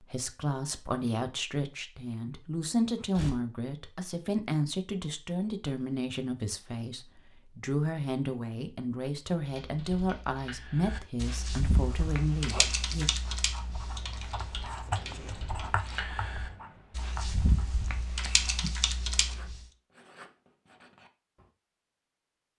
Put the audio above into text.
His clasp on the outstretched hand loosened until Margaret, as if in answer to the stern determination of his face, drew her hand away and raised her head until her eyes met his unfalteringly.